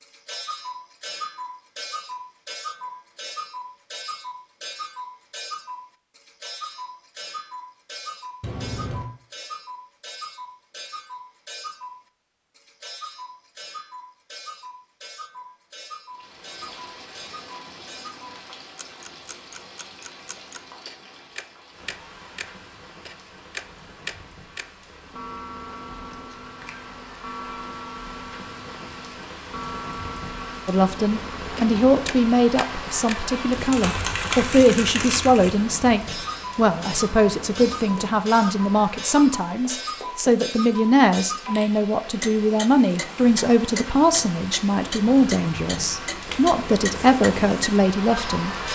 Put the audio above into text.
said Lofton, and he ought to be made up of some particular colour, for fear he should be swallowed in mistake. Well, I suppose it's a good thing to have land in the market sometimes, so that the millionaires may know what to do with their money. Brings over to the parsonage might be more dangerous. Not that it ever occurred to Lady Lofton